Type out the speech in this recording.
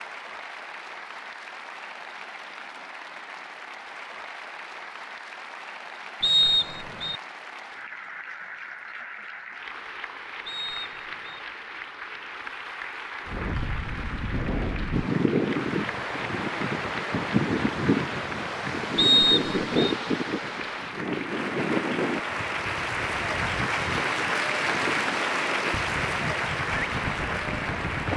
(no speech)